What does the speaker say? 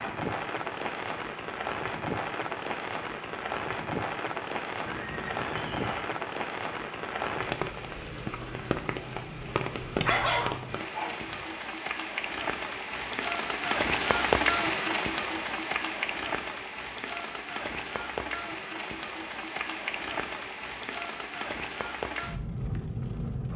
(no speech)